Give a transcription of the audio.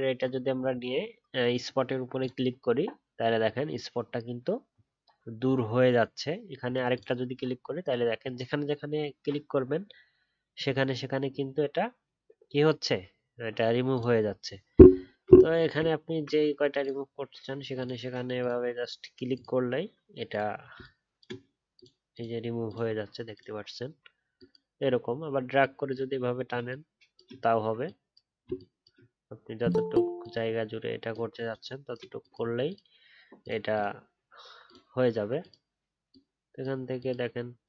এটা যদি আমরা নিয়ে স্পটের উপরে ক্লিক করি তাহলে দেখেন স্পটটা কিন্তু দূর হয়ে যাচ্ছে। এখানে আরেকটা যদি ক্লিক করি তাহলে দেখেন যেখানে যেখানে ক্লিক করবেন সেখানে সেখানে কিন্তু এটা কি হচ্ছে, এটা রিমুভ হয়ে যাচ্ছে। তো এখানে আপনি যে কয়টা রিমুভ করতে চান সেখানে সেখানে এভাবে জাস্ট ক্লিক করলেই এটা এই যে রিমুভ হয়ে যাচ্ছে, দেখতে পাচ্ছেন এরকম। আবার ড্র্যাগ করে যদি এভাবে টানেন তাও হবে। আপনি যতটুকু জায়গা জুড়ে এটা করতে যাচ্ছেন ততটুকু করলেই এটা হয়ে যাবে। এখান থেকে দেখেন